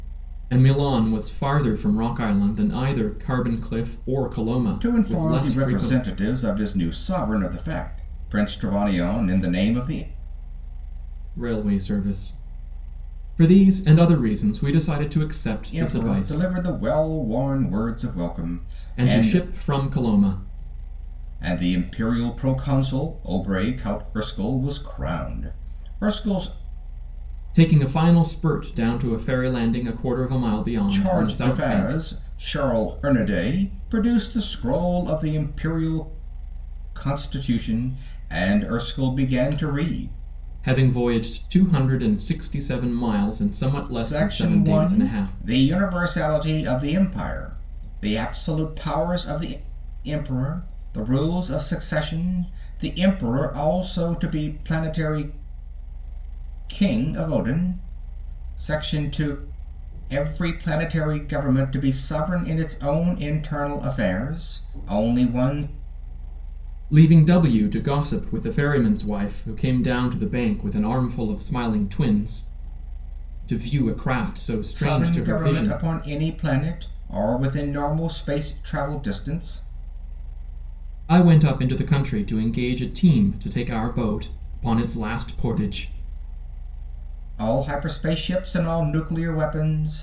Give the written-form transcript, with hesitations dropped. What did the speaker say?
And Milan was farther from Rock Island than either Carbon Cliff or Coloma. To inform the representatives of this new sovereign of the fact, Prince Trevannion, in the name of the railway service. For these and other reasons, we decided to accept this advice. Delivered the well-worn words of welcome, and to ship from Coloma. And the imperial proconsul, Aubrey Count Urskel, was crowned. Urskel's taking a final spurt down to a ferry landing a quarter of a mile beyond. Charles de Faz, Charles Ernadet, produced the scroll of the imperial constitution, and Urskel began to read. Having voyaged 267 miles in somewhat less than 7 days and a half. The universality of the empire, the absolute powers of the emperor, the rules of succession, the emperor also to be planetary king of Odin. Section 2. Every planetary government to be sovereign in its own internal affairs. Only one. Leaving W to gossip with the ferryman's wife, who came down to the bank with an armful of smiling twins, to view a craft so strange to her vision. Upon any planet, or within normal space travel distance. I went up into the country to engage a team to take our boat upon its last portage. All hyperspace ships and all nuclear weapons